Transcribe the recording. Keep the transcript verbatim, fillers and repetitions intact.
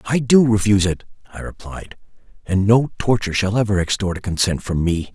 "I do refuse it," I replied, "and no torture shall ever extort a consent from me."